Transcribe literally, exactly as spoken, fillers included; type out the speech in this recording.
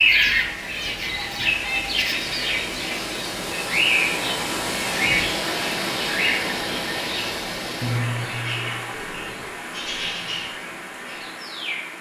(no speech)